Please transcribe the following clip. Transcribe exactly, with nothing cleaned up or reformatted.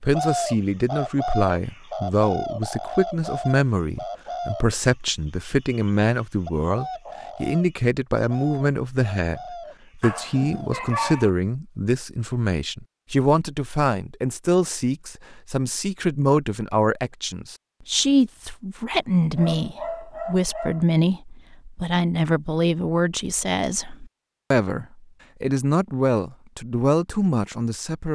Princess Seely did not reply, though with the quickness of memory and perception befitting a man of the world, he indicated by a movement of the head that he was considering this information. She wanted to find, and still seeks, some secret motive in our actions. "She threatened me," whispered Minnie, "but I never believe a word she says." However, it is not well to dwell too much on the separate